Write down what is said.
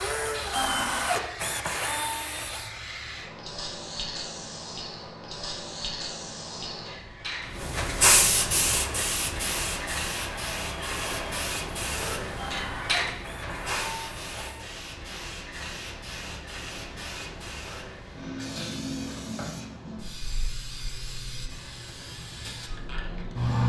(no speech)